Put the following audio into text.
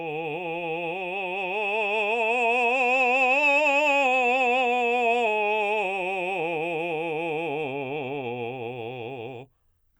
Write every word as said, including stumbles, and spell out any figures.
(no speech)